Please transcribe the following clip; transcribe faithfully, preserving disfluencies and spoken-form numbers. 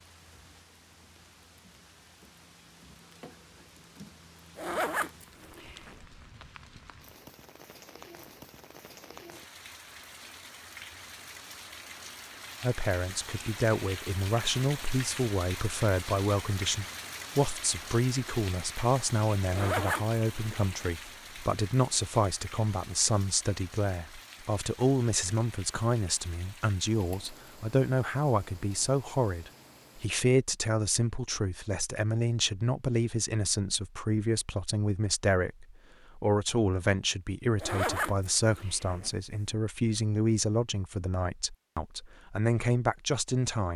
Her parents could be dealt with in the rational, peaceful way preferred by well-conditioned. Wafts of breezy coolness passed now and then over the high open country, but did not suffice to combat the sun's steady glare. After all Missus Mumford's kindness to me, and yours, I don't know how I could be so horrid. He feared to tell the simple truth lest Emmeline should not believe his innocence of previous plotting with Miss Derrick, or at all events should be irritated by the circumstances into refusing Louisa lodging for the night out, and then came back just in time.